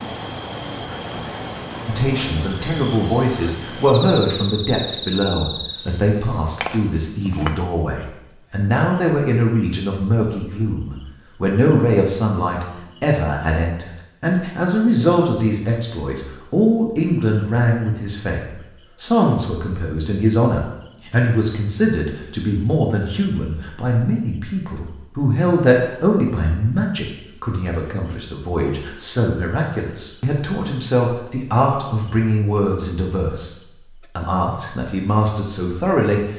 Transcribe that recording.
Lamentations and terrible voices were heard from the depths below as they passed through this evil doorway. And now they were in a region of murky gloom, where no ray of sunlight ever had entered. And as a result of these exploits, all England rang with his fame. Songs were composed in his honor, and he was considered to be more than human by many people, who held that only by magic could he have accomplished a voyage so miraculous. He had taught himself the art of bringing words into verse, an art that he mastered so thoroughly